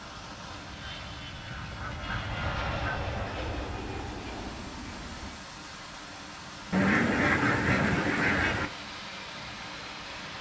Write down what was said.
(no speech)